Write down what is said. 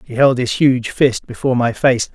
He held his huge fist before my face.